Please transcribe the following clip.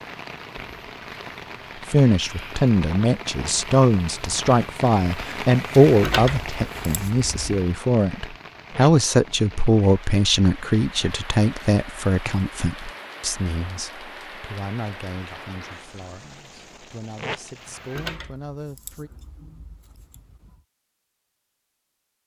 furnished with tinder, matches, stones to strike fire, and all other tackling necessary for it. How is such a poor, passionate creature to take that for a comfort? Sneeze. To one I gave 100 florins, to another 6 score, to another 3...